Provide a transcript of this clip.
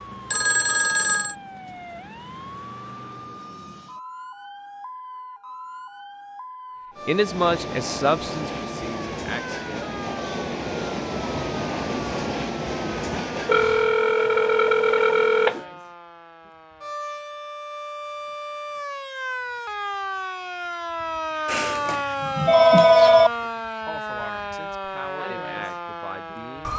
Inasmuch as substance precedes accident, false alarm. Since power and act divide being